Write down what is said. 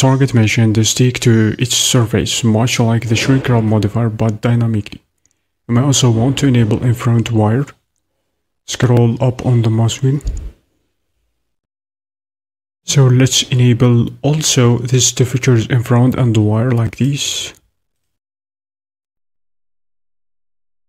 target mesh and stick to its surface, much like the shrink wrap modifier but dynamically. You may also want to enable inference wire. Scroll up on the mouse wheel. So let's enable also these two features in front and the wire like this.